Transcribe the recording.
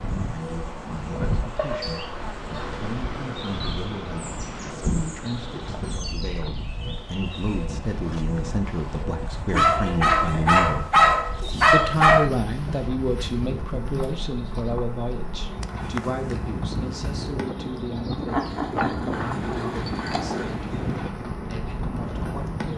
And glowed steadily in the center of the black square frame by the window. The timeline that we were to make preparations for our voyage, to buy the goods necessary to the undertaking.